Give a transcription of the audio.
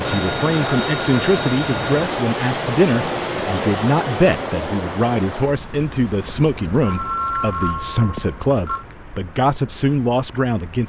He refrained from eccentricities of dress when asked to dinner and did not bet that he would ride his horse into the smoking room of the Somerset Club. But gossip soon lost ground against